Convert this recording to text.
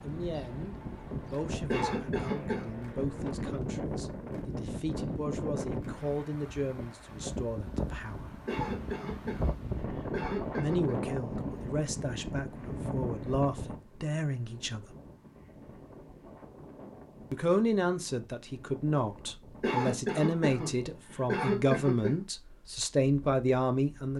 In the end, Bolshevism had conquered in both these countries. The defeated bourgeoisie called in the Germans to restore them to power. Many were killed, but the rest dashed backward and forward, laughing, daring each other. Bukharin answered that he could not, unless it emanated from a government sustained by the army and the